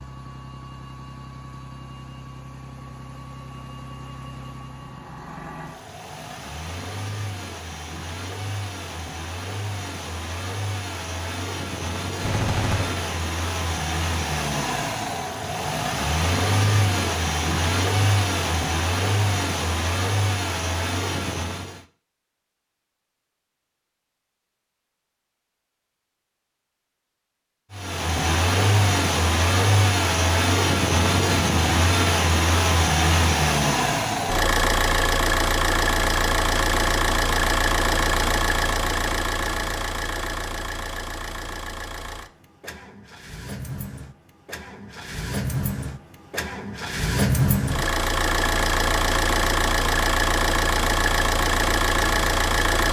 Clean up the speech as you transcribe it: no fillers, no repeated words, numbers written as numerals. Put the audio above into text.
(no speech)